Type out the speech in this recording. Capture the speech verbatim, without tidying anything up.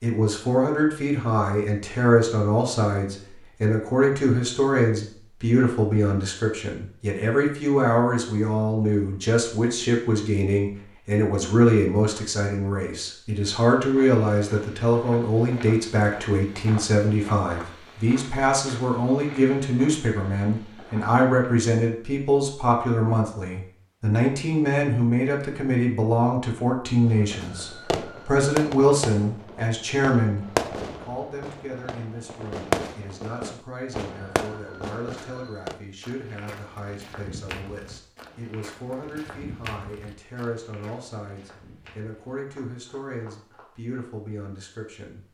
It was four hundred feet high and terraced on all sides, and according to historians, beautiful beyond description. Yet every few hours we all knew just which ship was gaining, and it was really a most exciting race. It is hard to realize that the telephone only dates back to eighteen seventy-five. These passes were only given to newspapermen, and I represented People's Popular Monthly. The nineteen men who made up the committee belonged to fourteen nations. President Wilson, as chairman, called them together in this room. It is not surprising, therefore, that wireless telegraphy should have the highest place on the list. It was four hundred feet high and terraced on all sides, and according to historians, beautiful beyond description.